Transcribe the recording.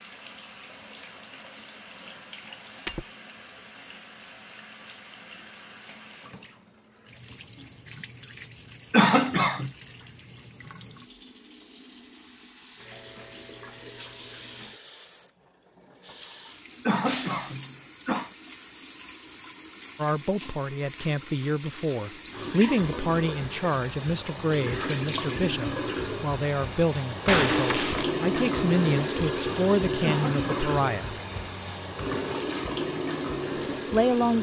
Our boat party had camped the year before, leaving the party in charge of Mr. Graves and Mr. Bishop while they are building a ferry boat. I take some Indians to explore the canyon of the Paria. Lay along